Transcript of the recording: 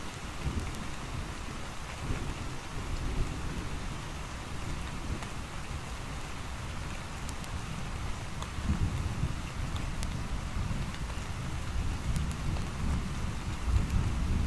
(no speech)